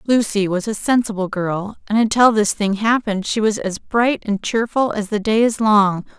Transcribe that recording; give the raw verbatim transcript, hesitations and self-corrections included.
Lucy was a sensible girl, and until this thing happened, she was as bright and cheerful as the day is long,